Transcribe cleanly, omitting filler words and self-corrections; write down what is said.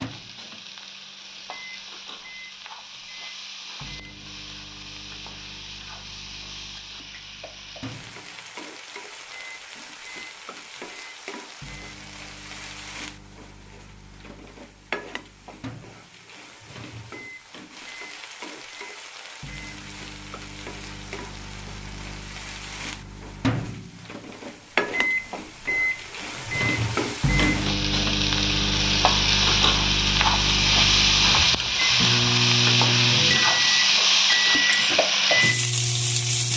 (no speech)